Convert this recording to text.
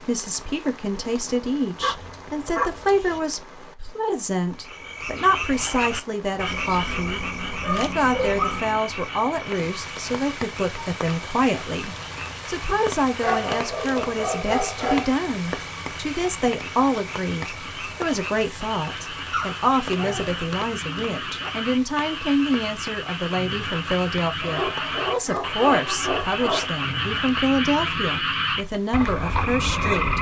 Mrs. Peterkin tasted each, and said the flavor was pleasant, but not precisely that of coffee. When they got there the fowls were all at roost, so they could look at them quietly. Suppose I go and ask her what is best to be done. To this they all agreed. It was a great thought, and off Elizabeth Eliza went, and in time came the answer of the lady from Philadelphia. Yes, of course, publish them, he from Philadelphia, with a number of Hurst Street.